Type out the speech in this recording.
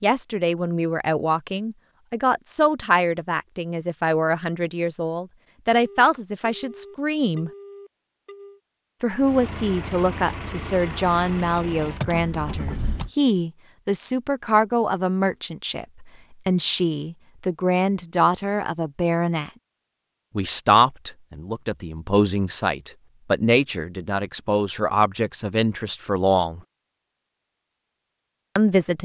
Yesterday when we were out walking, I got so tired of acting as if I were 100 years old that I felt as if I should scream. For who was he to look up to Sir John Malyoe's granddaughter? He, the supercargo of a merchant ship, and she, the granddaughter of a baronet. We stopped and looked at the imposing sight, but nature did not expose her objects of interest for long. Visited